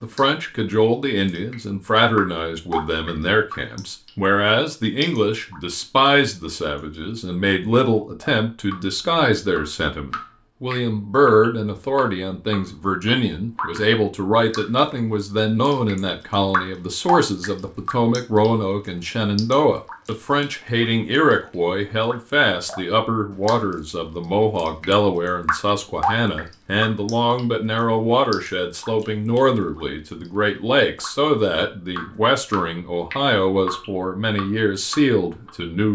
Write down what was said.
The French cajoled the Indians and fraternized with them in their camps, whereas the English despised the savages and made little attempt to disguise their sentiment. William Byrd, an authority on things Virginian, was able to write that nothing was then known in that colony of the sources of the Potomac, Roanoke, and Shenandoah. The French-hating Iroquois held fast the upper waters of the Mohawk, Delaware, and Susquehanna, and the long but narrow watershed sloping northerly to the Great Lakes, so that the westering Ohio was for many years sealed to new